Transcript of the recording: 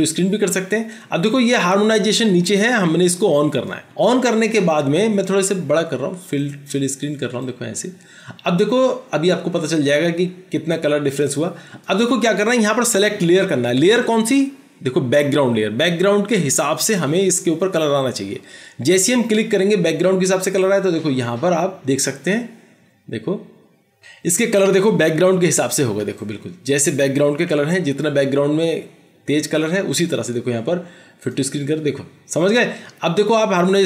Screen भी कर सकते हैं। अब देखो ये हार्मोनाइजेशन नीचे है, हमने इसको ऑन करना है। ऑन करने के बाद में मैं थोड़ा से बड़ा कर रहा हूँ, फिल स्क्रीन कर रहा हूँ, देखो ऐसे। अब देखो अभी आपको पता चल जाएगा कि कितना कलर डिफरेंस हुआ। अब देखो क्या करना है, यहाँ पर सेलेक्ट लेयर करना है। लेयर कौन सी, देखो बैकग्राउंड लेयर। बैकग्राउंड के हिसाब से हमें इसके ऊपर कलर आना चाहिए। जैसे हम क्लिक करेंगे बैकग्राउंड के हिसाब से कलर आए, तो देखो यहाँ पर आप देख सकते हैं, देखो इसके कलर देखो बैकग्राउंड के हिसाब से होगा। देखो बिल्कुल जैसे बैकग्राउंड के कलर हैं, जितना बैकग्राउंड में तेज कलर है उसी तरह से देखो यहाँ पर फिट टू स्क्रीन कर, देखो समझ गए। अब देखो आप हार्मोनाइज